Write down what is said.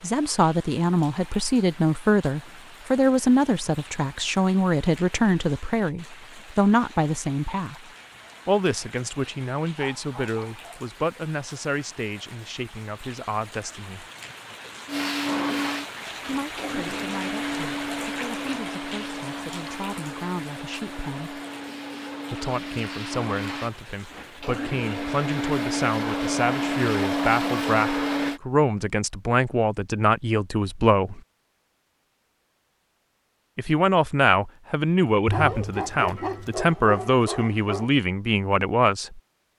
Zeb saw that the animal had proceeded no further, for there was another set of tracks showing where it had returned to the prairie, though not by the same path. All this against which he now inveighed so bitterly was but a necessary stage in the shaping of his odd destiny. He might have traced him right up to it, but there were hundreds of horse tracks that had trodden the ground like a sheep pen. The taunt came from somewhere in front of him, but came plunging toward the sound with the savage fury of baffled wrath, caromed against a blank wall that did not yield to his blow. If he went off now, heaven knew what would happen to the town, the temper of those whom he was leaving being what it was.